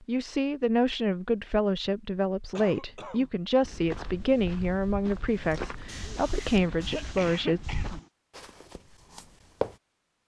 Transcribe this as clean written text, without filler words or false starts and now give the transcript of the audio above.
You see, the notion of good fellowship develops late. You can just see its beginning here among the prefects. Up at Cambridge it flourishes.